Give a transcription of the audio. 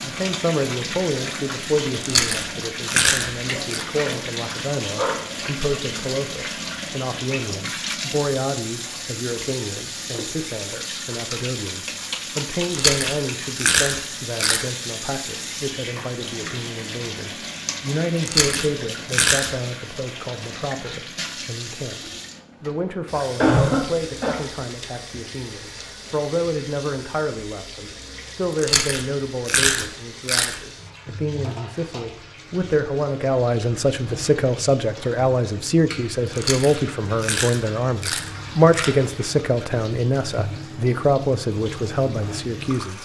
I came from her, the Napoleon, before the Athenian expedition, to send an embassy to Corinth and Lacedaemon, composed of Colossus, an Ophionian, Boreades, a Eurythenian, and Pisander, an Apododian, obtained that an army should be sent them against Naupactus, which had invited the Athenian invasion. Uniting to a favorite, they sat down at the place called Metropolis and encamped. The winter following, the plague a second time attacked the Athenians, for although it had never entirely left them, still there had been a notable abatement in its ravages. Athenians in Sicily, with their Hellenic allies and such of the Sicel subjects or allies of Syracuse as had revolted from her and joined their army, marched against the Sicel town Inessa, the acropolis of which was held by the Syracusans.